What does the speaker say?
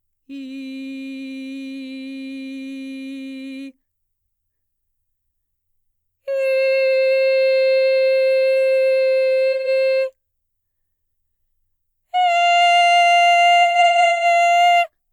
(no speech)